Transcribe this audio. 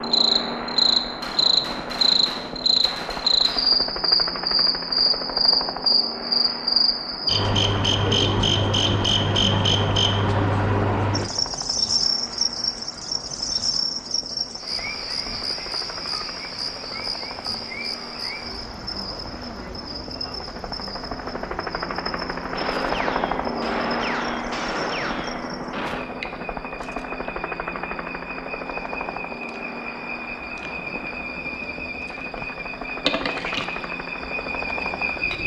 (no speech)